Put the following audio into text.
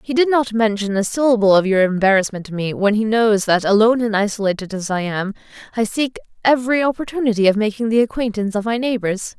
He did not mention a syllable of your embarrassment to me when he knows that, alone and isolated as I am, I seek every opportunity of making the acquaintance of my neighbors.